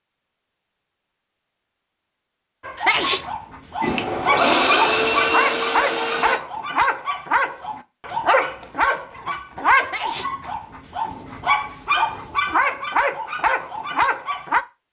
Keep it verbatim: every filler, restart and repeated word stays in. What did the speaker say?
(no speech)